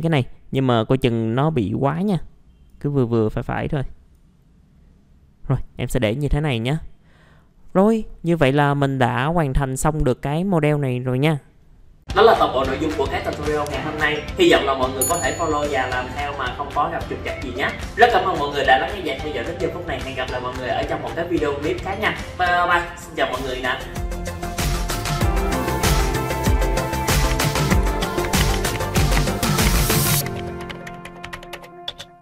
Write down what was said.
cái này, nhưng mà coi chừng nó bị quá nha, cứ vừa phải thôi. Rồi em sẽ để như thế này nhé. Rồi như vậy là mình đã hoàn thành xong được cái model này rồi nha. Đó là toàn bộ nội dung của cái tutorial ngày hôm nay. Hy vọng là mọi người có thể follow và làm theo mà không có gặp trục trặc gì nhé. Rất cảm ơn mọi người đã lắng nghe và theo dõi đến giờ phút này. Hẹn gặp lại mọi người ở trong một cái video clip khác nha. Bye bye. Xin chào mọi người nè.